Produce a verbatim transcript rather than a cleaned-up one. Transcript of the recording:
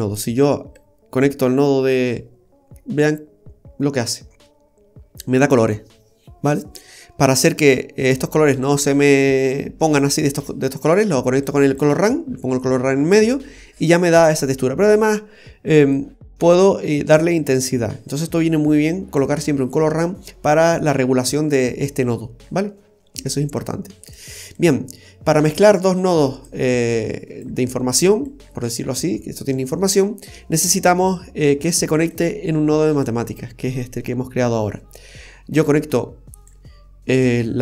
nodo. Si yo conecto el nodo de... Vean lo que hace. Me da colores, ¿vale? Para hacer que estos colores no se me pongan así de estos, de estos colores, lo conecto con el color run, pongo el color run en medio y ya me da esa textura. Pero además eh, puedo eh, darle intensidad. Entonces esto viene muy bien, colocar siempre un color run para la regulación de este nodo, ¿vale? Eso es importante. Bien, para mezclar dos nodos eh, de información, por decirlo así, que esto tiene información, necesitamos eh, que se conecte en un nodo de matemáticas, que es este que hemos creado ahora. Yo conecto eh, la